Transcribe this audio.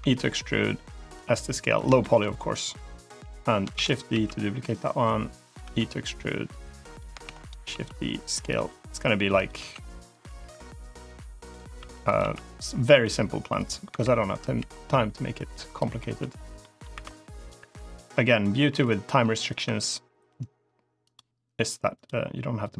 E to extrude, S to scale, low poly of course, and Shift D to duplicate that one, E to extrude, Shift D, scale. It's gonna be like a very simple plant because I don't have time to make it complicated. Again, beauty with time restrictions is that you don't have to